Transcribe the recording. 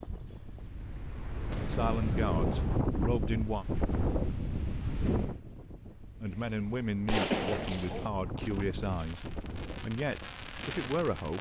Silent guards, robed in white, and men and women mute watching with hard, curious eyes. And yet, if it were a hoax,